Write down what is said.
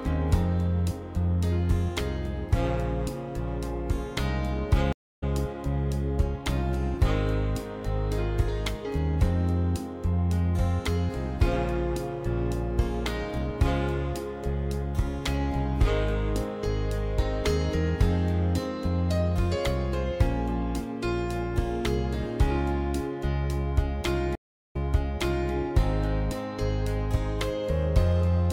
(no speech)